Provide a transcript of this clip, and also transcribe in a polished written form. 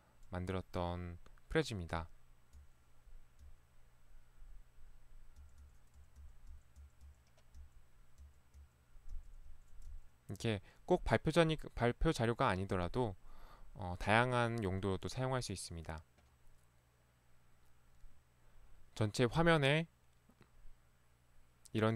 만들었던 프레즈입니다. 이렇게 꼭 발표 자료가 아니더라도 다양한 용도로도 사용할 수 있습니다. 전체 화면에 이런